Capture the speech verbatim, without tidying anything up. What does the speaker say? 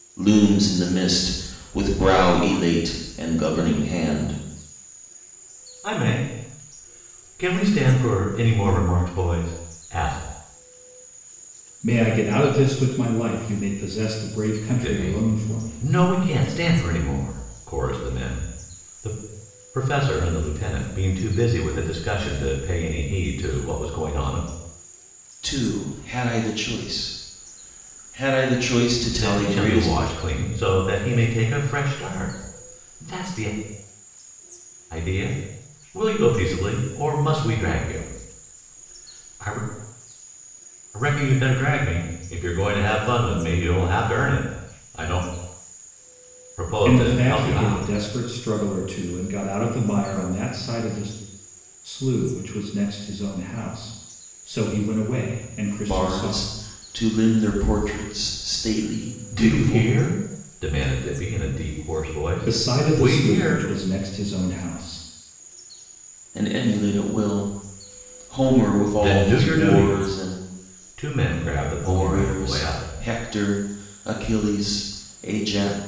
looms in the mist with brow elate and governing hand. I may. Can we stand for any more remarks, boys? Ask. May I get out of this with my life, you may possess the brave country alone for me. No, we can't stand for any more, chorused the men. The professor and the lieutenant being too busy with the discussion to pay any heed to what was going on. Two, had I the choice. Had I the choice to tell him to wash clean so that he may take a fresh start. That's the idea. Will you go peaceably, or must we drag you? I, re- I reckon you'd better drag me. If you're going to have fun with me, you'll have to earn it. I don't propose and to help you out. A desperate struggle or two and got out of the mire on that side of the slough which was next his own house. So he went away, and Christian Barnes, to limn their portraits, stately. Do you hear? Demanded Dippy in a deep, hoarse voice. The side of the slough which was next his own house. And emulate at will Homer with all his wars and two men grabbed the warriors, Hector, Achilles, Ajax,